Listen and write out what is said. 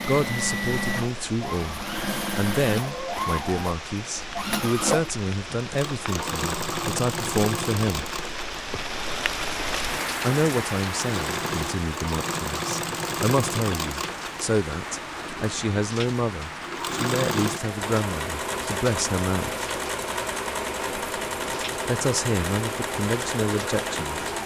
God has supported me through all. And then, my dear Marquise, he would certainly have done everything for me that I performed for him. I know what I am saying, continued the Marchioness. I must hurry you, so that, as she has no mother, she may at least have a grandmother to bless her marriage. Let us hear none of the conventional objections